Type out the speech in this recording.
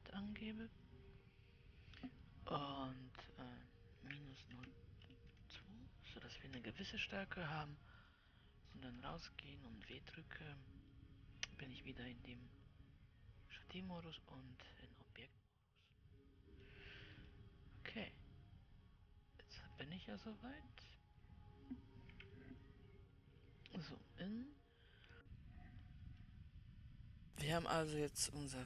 angebe und minus 0,2, sodass wir eine gewisse Stärke haben, und dann rausgehen und W drücke, bin ich wieder in dem Stativmodus und in Objektmodus. Okay, jetzt bin ich ja soweit. So, wir haben also jetzt unser